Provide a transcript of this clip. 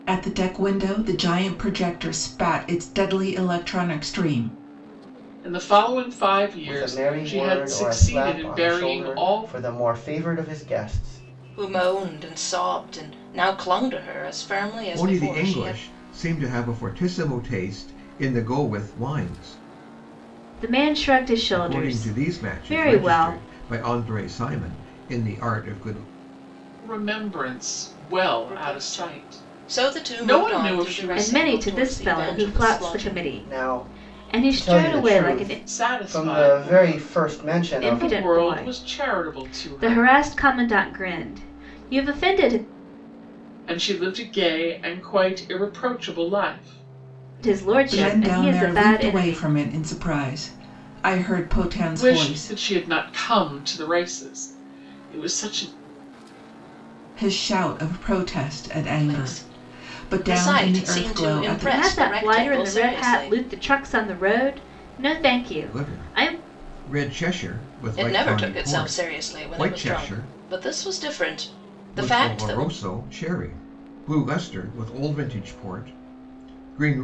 At the deck window, the giant projector spat its deadly electronic stream. In the following 5 years, she had succeeded in burying all for the more favored of his guests, who moaned and sobbed and now clung to her as firmly as only before. Only the English seemed to have a fortissimo taste in the go-with wines. The man shrugged his shoulders. According to these matches, very well, by André Simon in The Art of Good Remembrance, well out of sight. So the two moved on through the rest, and many to this fellow who flouts the committee. Now, and he strode away like an satisfied. From the very first mention of the world boy was charitable to her. The harassed commandant grinned. You've offended. And she lived a gay and quite irreproachable life. His lordship, and he is a bad enemy. Away from it in surprise. I heard Potan's voice. Wished that she had not come to the races. It was such a... His shout of protest and anger. But down in the earth glow at the... Have that blighter in the red hat loot the trucks on the road? No, thank you. I'm... Red Cheshire with it never took itself seriously when it was drunk. But this was different. The fact that... Oloroso Cherry. Blue Leicester with Old Vintage Port. Green